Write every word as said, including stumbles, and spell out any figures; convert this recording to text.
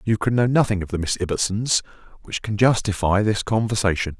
You can know nothing of the Miss Ibbotsons, which can justify this conversation.